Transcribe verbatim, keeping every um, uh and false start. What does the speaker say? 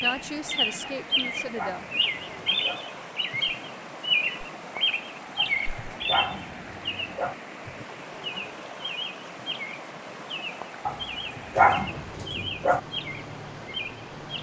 Nachos had escaped from the Citadel.